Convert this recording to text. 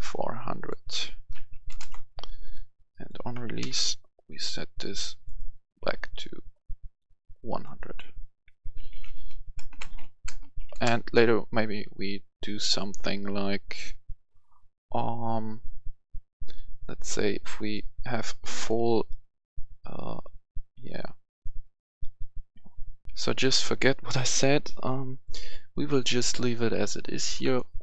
400. And on release we set this back to 100. And later maybe we do something like let's say if we have full so just forget what I said. We will just leave it as it is here.